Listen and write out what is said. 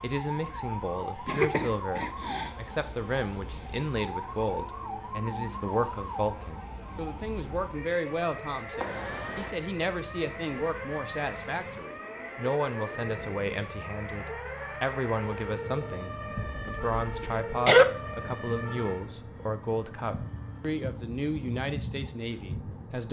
It is a mixing bowl of pure silver, except the rim, which is inlaid with gold, and it is the work of Vulcan. So the thing was working very well, Tom said. He said he never see a thing work more satisfactory. No one will send us away empty-handed. Everyone will give us something. A bronze tripod, a couple of mules, or a gold cup. Of the new United States Navy has